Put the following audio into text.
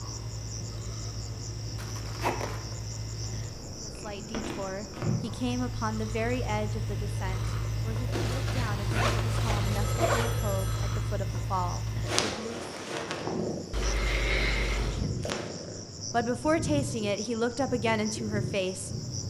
Slight detour, he came upon the very edge of the descent, where he could look down and see his home nestled in a cove at the foot of the fall. But before tasting it, he looked up again into her face.